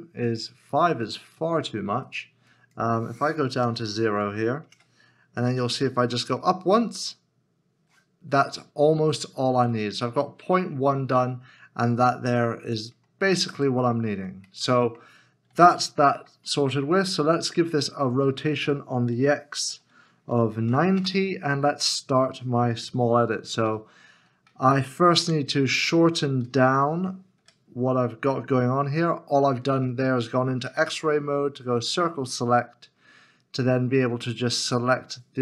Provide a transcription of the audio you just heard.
is 5 is far too much. If I go down to 0 here, and then you'll see if I just go up once, that's almost all I need. So I've got 0.1 done, and that there is basically what I'm needing. So that's that sorted with. So let's give this a rotation on the X of 90, and let's start my small edit. So I first need to shorten down what I've got going on here. All I've done there is gone into X-ray mode to go circle select, to then be able to just select the